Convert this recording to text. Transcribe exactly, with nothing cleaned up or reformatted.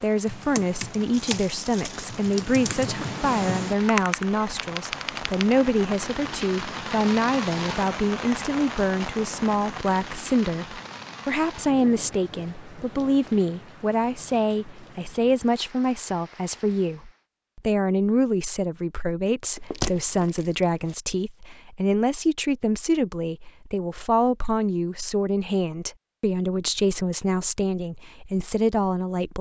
There is a furnace in each of their stomachs, and they breathe such hot fire out of their mouths and nostrils that nobody has hitherto gone nigh them without being instantly burned to a small black cinder. Perhaps I am mistaken, but believe me, what I say, I say as much for myself as for you. They are an unruly set of reprobates, those sons of the dragon's teeth, and unless you treat them suitably, they will fall upon you sword in hand." Under which Jason was now standing, and set it all in a light